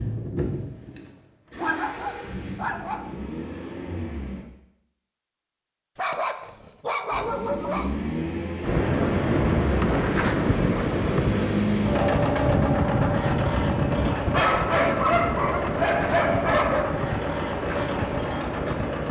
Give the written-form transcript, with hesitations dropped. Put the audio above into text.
(no speech)